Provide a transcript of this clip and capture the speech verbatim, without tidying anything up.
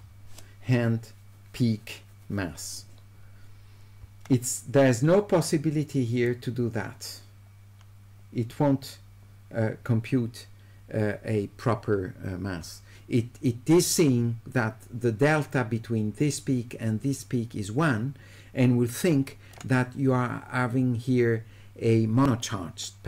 hand peak mass. It's, there's no possibility here to do that. It won't uh, compute uh, a proper uh, mass. It, it is seeing that the delta between this peak and this peak is one, and will think that you are having here a monocharged